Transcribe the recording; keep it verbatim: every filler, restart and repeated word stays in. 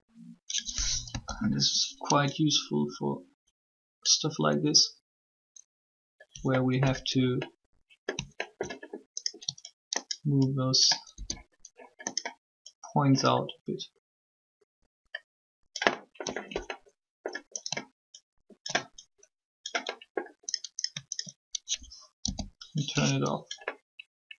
And this is quite useful for stuff like this, where we have to move those points out a bit. And turn it off.